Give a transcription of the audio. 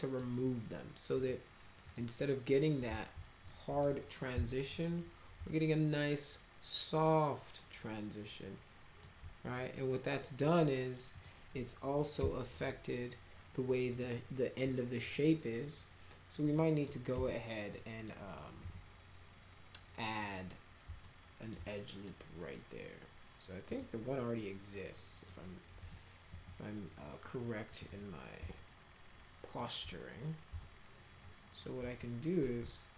to remove them, so that instead of getting that hard transition, we're getting a nice soft transition, right? And what that's done is it's also affected the way the end of the shape is. So we might need to go ahead and add an edge loop right there. So I think the one already exists, if I'm correct in my posturing. So what I can do is